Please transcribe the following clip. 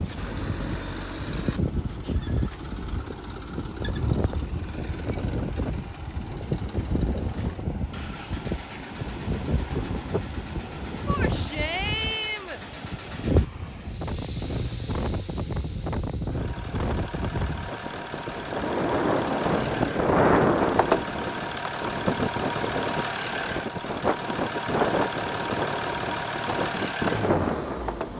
For shame!